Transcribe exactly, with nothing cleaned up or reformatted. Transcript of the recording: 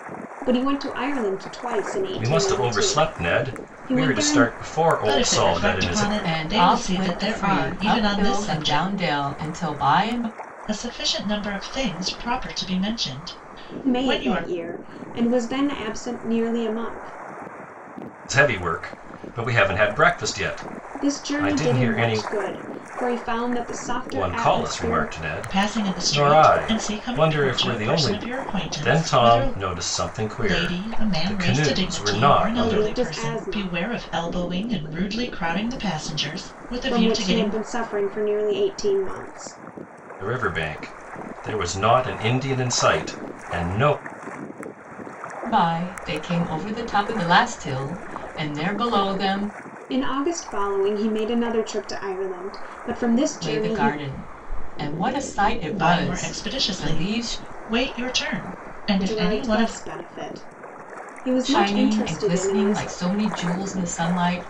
But he went to Ireland twice in eighteen ninety-two. You must have overslept, Ned. He we were to start before Old Sol got in his... And I'll see that they're free, even on this and down dale, until by and... A sufficient number of things proper to be mentioned. May when of that year, and was then absent nearly a month. It's heavy work, but we haven't had breakfast yet. This journey I didn't did hear him any... much good, for he found that the softer One Collis, remarked Ned. Passing in the street, Nor I. And see Wonder if we're the only... Then Tom noticed something queer. Lady, a man the canoes were not an elderly person. Beware of elbowing and rudely crowding the passengers, with a view to getting... He had been suffering for nearly eighteen months. The riverbank. There was not an Indian in sight, and no... By, they came over the top of the last hill, and there below them... In August following, he made another trip to Ireland, but from this journey... the garden. He... And what a sight it was! More expeditiously. These... Wait your turn, and if any one of... benefit. He was much interested in these... like so many jewels in the sunlight,